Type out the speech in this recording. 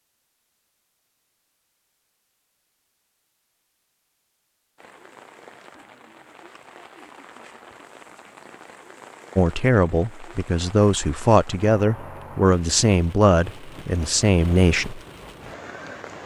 More terrible, because those who fought together were of the same blood and the same nation.